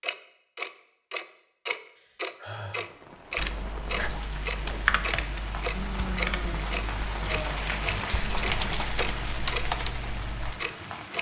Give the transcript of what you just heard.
(no speech)